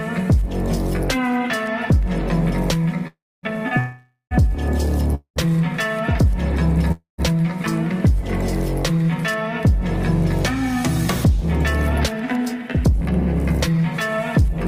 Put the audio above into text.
(no speech)